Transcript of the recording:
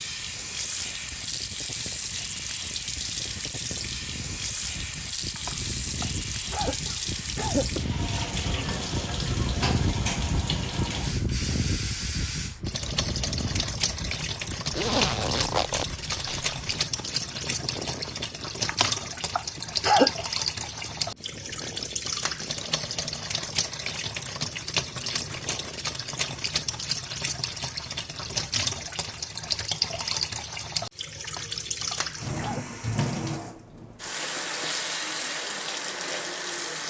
(no speech)